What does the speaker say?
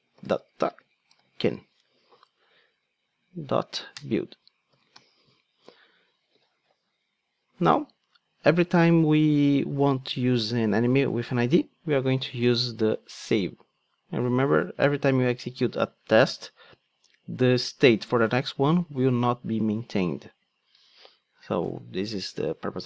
data_kin.build. Now, every time we want to use an enemy with an ID, we are going to use the save. And remember, every time you execute a test, the state for the next one will not be maintained. So this is the purpose